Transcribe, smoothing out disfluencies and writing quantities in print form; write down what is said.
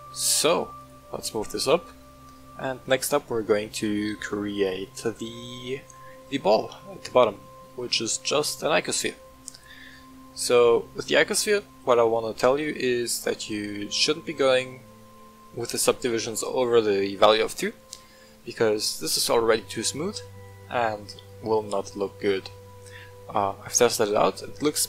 So let's move this up, and next up we're going to create the ball at the bottom, which is just an icosphere. So with the icosphere, what I want to tell you is that you shouldn't be going with the subdivisions over the value of 2, because this is already too smooth and will not look good. I've tested it out, it looks